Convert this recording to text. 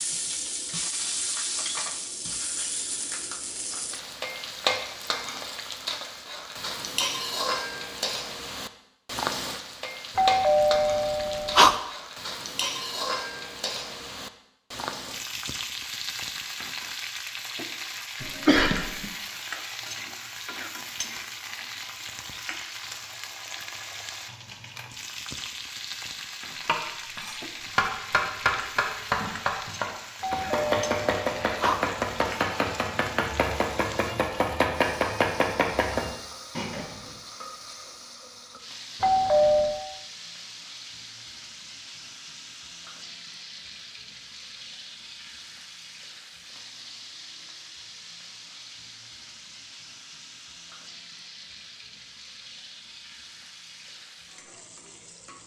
(no speech)